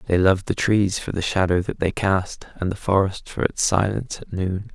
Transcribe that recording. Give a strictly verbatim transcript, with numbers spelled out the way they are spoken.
They loved the trees for the shadow that they cast, and the forest for its silence at noon.